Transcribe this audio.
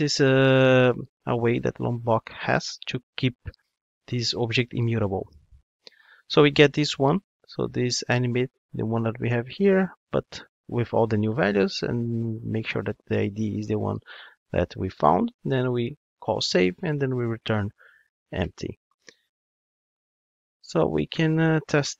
is a way that Lombok has to keep this object immutable. So we get this one. So this animate, the one that we have here, but with all the new values, and make sure that the ID is the one that we found. Then we call save, and then we return empty. So we can test